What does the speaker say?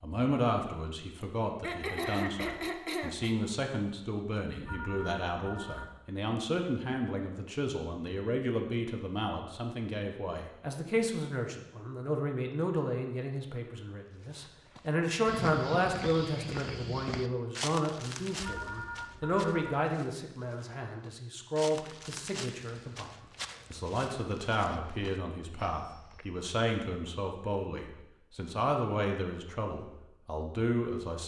A moment afterwards he forgot that he had done so, and seeing the second still burning, he blew that out also. In the uncertain handling of the chisel and the irregular beat of the mallet, something gave way. As the case was an urgent one, the notary made no delay in getting his papers in readiness, and in a short time the last will and testament of the wine dealer was drawn up in due form, the notary guiding the sick man's hand as he scrawled his signature at the bottom. As the lights of the town appeared on his path, he was saying to himself boldly, "Since either way there is trouble, I'll do as I